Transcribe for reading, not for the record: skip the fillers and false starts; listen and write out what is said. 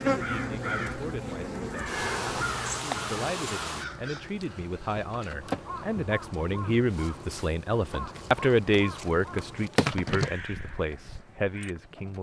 evening I reported myself. He was delighted at me and entreated me with high honor. And the next morning he removed the slain elephant. After a day's work, a street sweeper enters the place. Heavy as King